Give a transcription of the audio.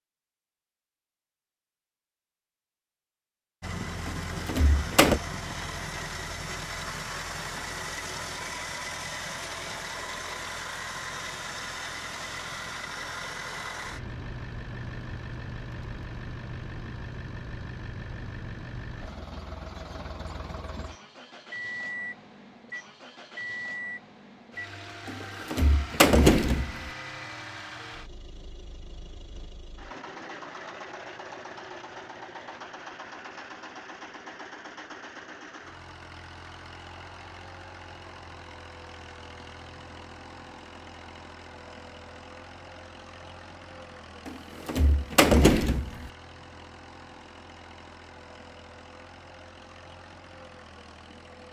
(no speech)